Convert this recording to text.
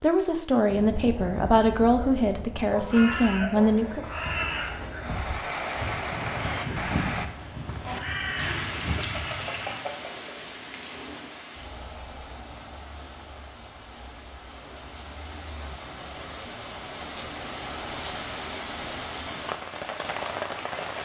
There was a story in the paper about a girl who hid the kerosene can when the nuclear...